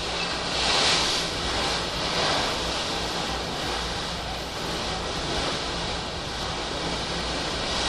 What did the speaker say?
(no speech)